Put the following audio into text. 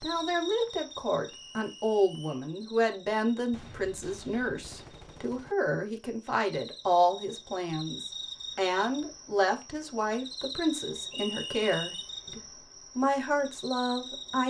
Now there lived at court an old woman who had been the prince's nurse. To her he confided all his plans, and left his wife, the princess, in her care. "My heart's love, I